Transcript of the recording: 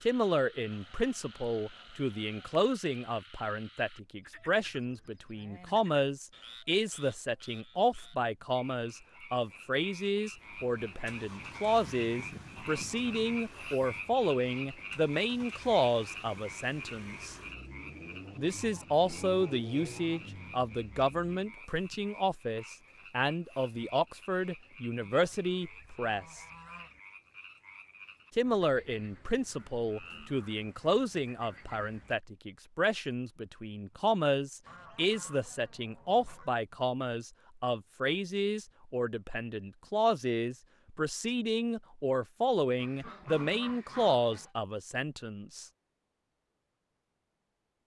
similar in principle to the enclosing of parenthetic expressions between commas, is the setting off by commas of phrases or dependent clauses preceding or following the main clause of a sentence. This is also the usage of the Government Printing Office and of the Oxford University Press. Similar in principle to the enclosing of parenthetic expressions between commas is the setting off by commas of phrases or dependent clauses preceding or following the main clause of a sentence.